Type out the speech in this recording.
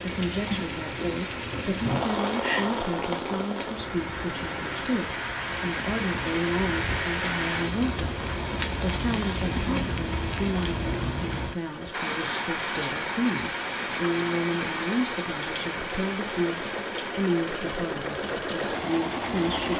The conjecture therefore that the family unconscious signs for speech which he understood, and ardently longed to comprehend his also, but found it impossible to see one of those sounds by which they stood and seen, being women and loose together should prepare the food and move the body, and should